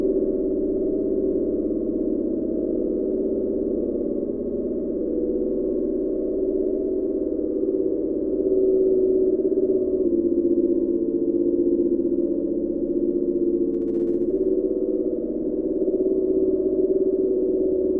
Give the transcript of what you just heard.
(no speech)